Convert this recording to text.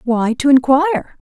Why to inquire?